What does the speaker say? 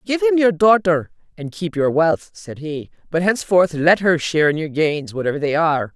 "Give him your daughter, and keep your wealth," said he, "but henceforth let her share in your gains, whatever they are."